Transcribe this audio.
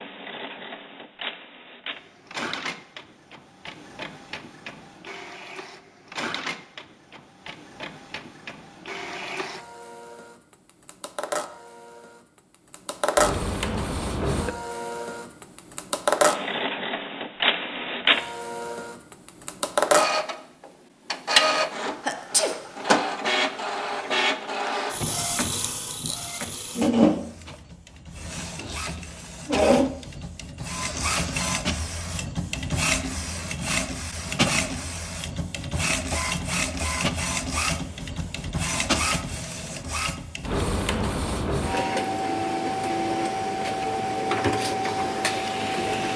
(no speech)